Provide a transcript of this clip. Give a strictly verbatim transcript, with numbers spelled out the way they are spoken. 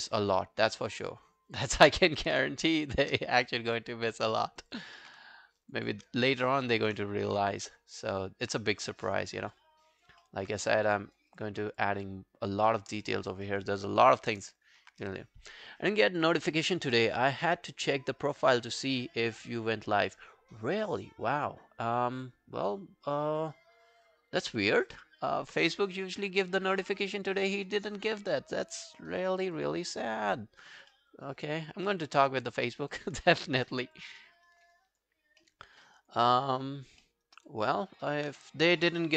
a lot, that's for sure. That's I can guarantee they're actually going to miss a lot. Maybe later on they're going to realize. So it's a big surprise, you know. Like I said, I'm going to adding a lot of details over here. There's a lot of things. You know, I didn't get a notification today. I had to check the profile to see if you went live. Really? Wow. Um. Well. Uh. That's weird. Uh, Facebook usually give the notification today. He didn't give that. That's really, really sad. Okay, I'm going to talk with the Facebook definitely. Um, well, if they didn't get